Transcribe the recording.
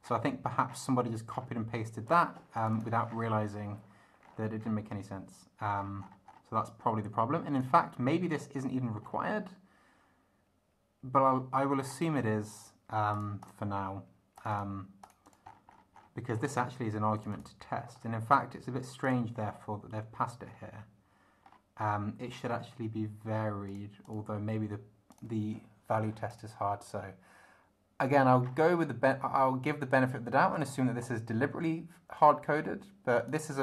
So I think perhaps somebody just copied and pasted that without realizing that it didn't make any sense. So that's probably the problem. And in fact, maybe this isn't even required, but I will assume it is for now, because this actually is an argument to test. And in fact, it's a bit strange, therefore, that they've passed it here. It should actually be varied, although maybe the value test is hard. So again, I'll go with I'll give the benefit of the doubt and assume that this is deliberately hard-coded, but this is